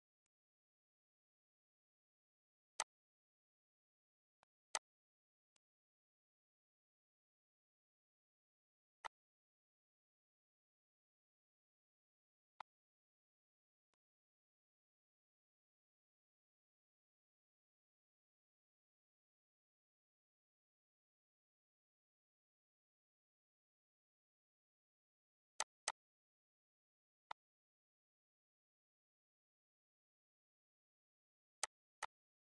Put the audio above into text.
(no speech)